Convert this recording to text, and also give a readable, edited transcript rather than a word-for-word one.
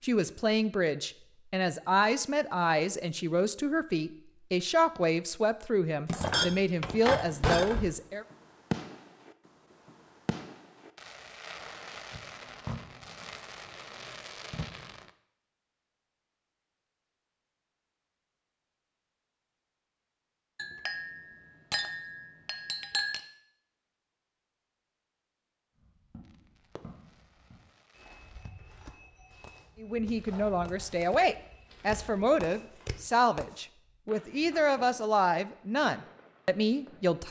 She was playing bridge, and as eyes met eyes and she rose to her feet, a shock wave swept through him that made him feel as though his when he could no longer stay awake. As for motive, salvage. With either of us alive, none. At me, you'll